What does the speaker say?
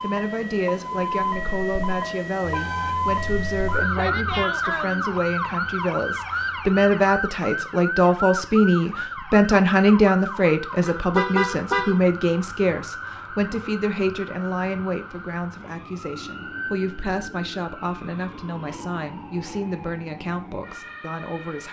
The men of ideas, like young Niccolo Machiavelli, went to observe and write reports to friends away in country villas. The men of appetites, like Dolfo Spini, bent on hunting down the freight as a public nuisance who made game scarce, went to feed their hatred and lie in wait for grounds of accusation. Well, you've passed my shop often enough to know my sign. You've seen the burning account books, gone over his